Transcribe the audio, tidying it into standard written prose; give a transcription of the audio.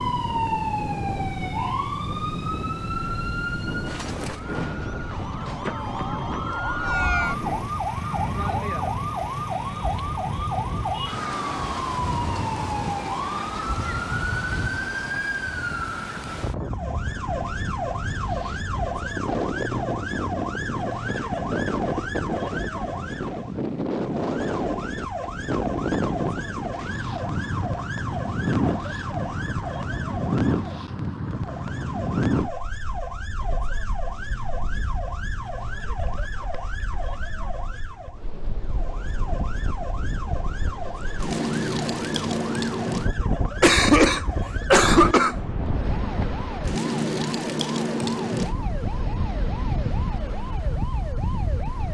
(no speech)